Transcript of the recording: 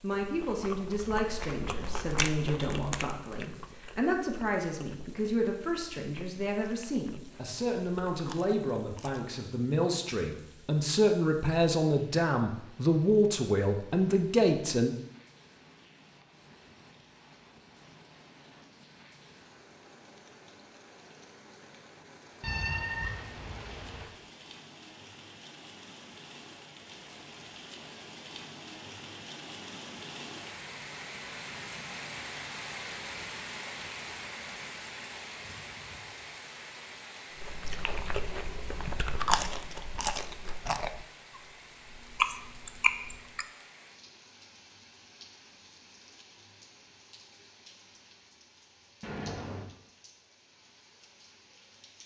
My people seem to dislike strangers, said Major Domo thoughtfully. And that surprises me, because you are the first strangers they have ever seen. A certain amount of labour on the banks of the mill stream, and certain repairs on the dam, the water wheel, and the gate, and...